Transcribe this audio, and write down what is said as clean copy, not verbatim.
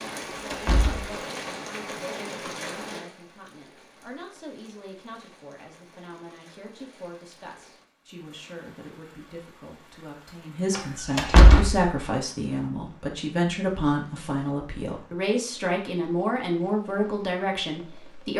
are not so easily accounted for as the phenomena heretofore discussed. She was sure that it would be difficult to obtain his consent to sacrifice the animal, but she ventured upon a final appeal. The rays strike in a more and more vertical direction. The